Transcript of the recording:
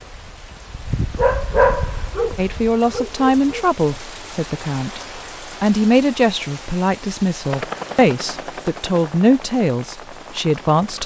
"Paid for your loss of time and trouble," said the Count, and he made a gesture of polite dismissal. With a face that told no tales, she advanced